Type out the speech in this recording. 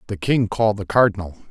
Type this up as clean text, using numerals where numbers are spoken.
The king called the cardinal